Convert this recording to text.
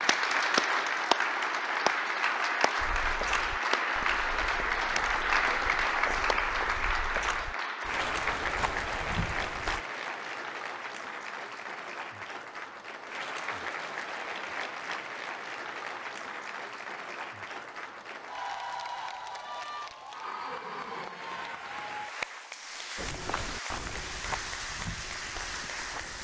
(no speech)